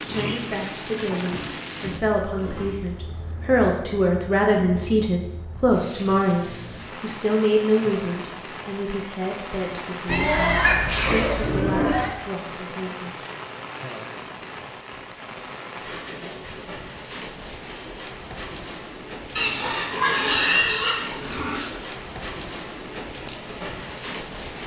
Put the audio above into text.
turned back to the building and fell upon the pavement, hurled to earth rather than seated, close to Marius, who still made no movement, and with his head bent behind his back. This was the last drop of anguish.